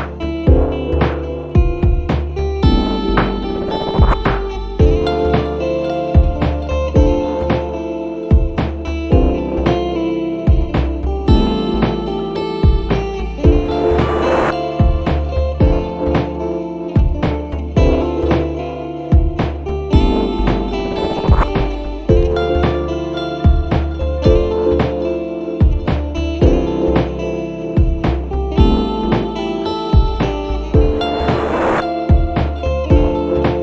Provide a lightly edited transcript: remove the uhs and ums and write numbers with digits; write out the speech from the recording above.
(no speech)